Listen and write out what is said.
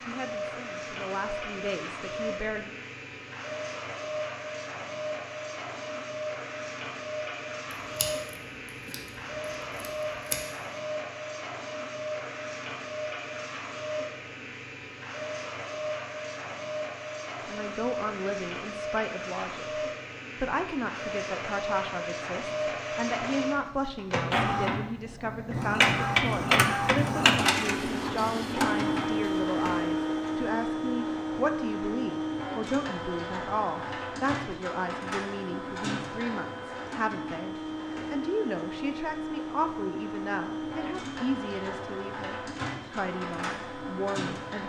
You had been saying for the last 3 days that you would bury him. And I go on living in spite of logic. But I cannot forget that Kartashov exists, and that he is not blushing now as he did when he discovered the fountain of Torn, but is looking at me with his jolly, kind, dear little eyes, to ask me, what do you believe, or don't you believe at all? That's what your eyes have been meaning for these 3 months, haven't they? And do you know, she attracts me awfully even now, and how easy it is to leave her. Cried Ivan, warmly and